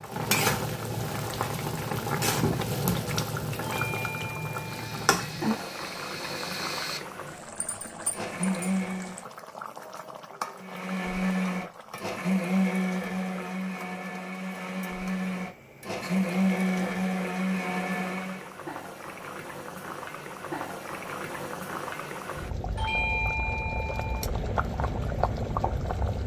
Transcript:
(no speech)